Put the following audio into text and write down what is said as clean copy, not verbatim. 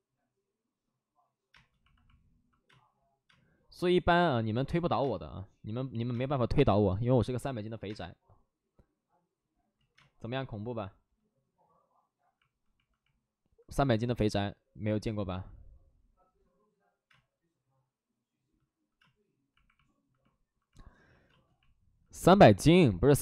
所以一般你们推不倒我的啊，你们没办法推倒我，因为我是个300斤的肥宅。怎么样，恐怖吧？300斤的肥宅没有见过吧？300斤不是